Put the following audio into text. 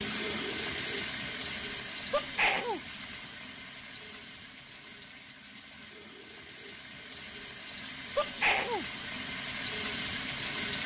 (no speech)